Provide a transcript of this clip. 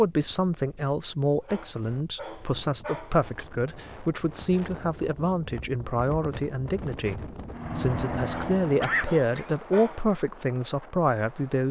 would be something else more excellent, possessed of perfect good, which would seem to have the advantage in priority and dignity, since it has clearly appeared that all perfect things are prior to those